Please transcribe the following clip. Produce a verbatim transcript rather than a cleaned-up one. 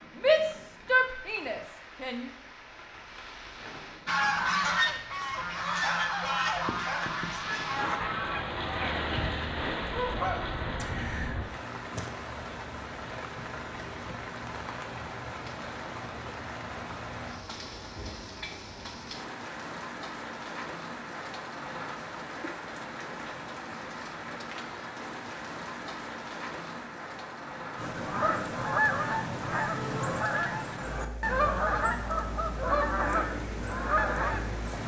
Mister Penis, can you...